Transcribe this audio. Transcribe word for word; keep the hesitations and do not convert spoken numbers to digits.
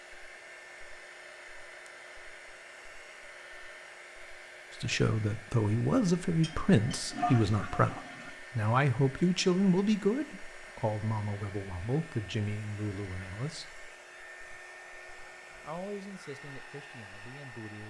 To show that though he was a fairy prince, he was not proud. "Now I hope you children will be good," called Mama Wibblewobble to Jimmy and Lulu and Alice. Always insisting that Christianity and Buddhism